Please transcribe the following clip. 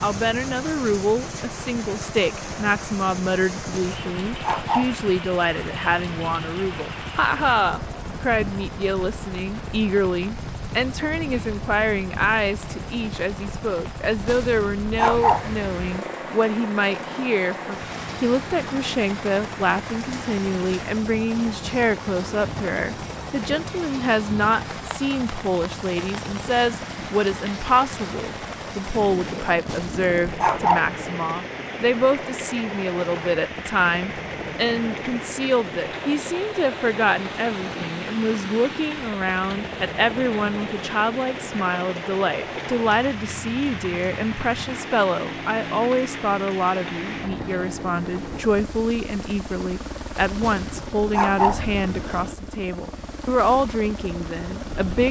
"I'll bet another rouble a single stake," Maximov muttered gleefully, hugely delighted at having won a rouble. "Ha, ha!" cried Mitya, listening eagerly, and turning his inquiring eyes to each as he spoke, as though there were no knowing what he might hear from them. He looked at Grushenka, laughing continually, and bringing his chair close up to her. "The gentleman has not seen Polish ladies, and says what is impossible," the Pole with the pipe observed to Maximov. "They both deceived me a little at the time, and concealed it." He seemed to have forgotten everything, and was looking around at everyone with a childlike smile of delight. "Delighted to see you, dear, and precious fellow. I always thought a lot of you," Mitya responded, joyfully and eagerly, at once holding out his hand across the table. We were all drinking then. A big